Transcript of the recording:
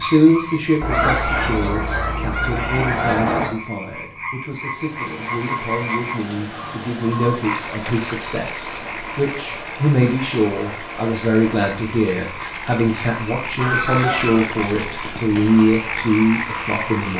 Soon as the ship was thus secured, Captain ordered guns to be fired, which was a signal agreed upon with me to give me notice of his success, which, you may be sure, I was very glad to hear, having sat watching upon the shore for it till near 2 o'clock in the morning.